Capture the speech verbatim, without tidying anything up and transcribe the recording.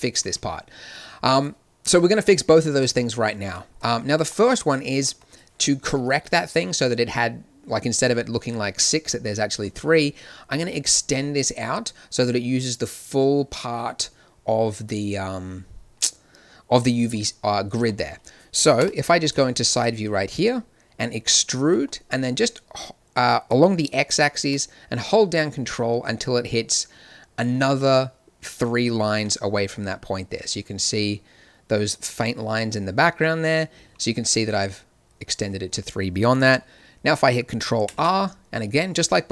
fix this part. Um, so we're going to fix both of those things right now. Um, now, the first one is to correct that thing so that it had, like, instead of it looking like six, that there's actually three. I'm going to extend this out so that it uses the full part of the um, of the U V uh, grid there. So if I just go into side view right here and extrude, and then just uh, along the x-axis and hold down control until it hits another three lines away from that point there. So you can see those faint lines in the background there. So you can see that I've extended it to three beyond that. Now if I hit control R, and again, just like